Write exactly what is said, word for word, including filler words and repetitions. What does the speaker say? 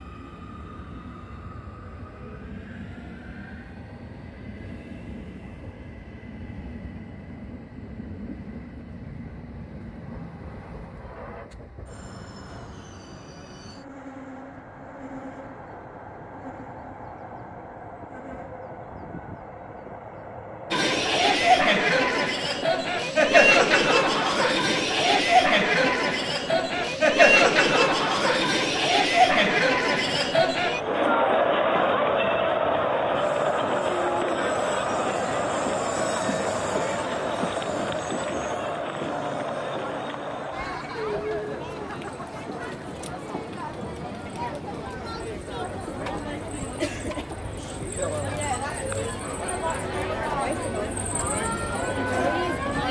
(no speech)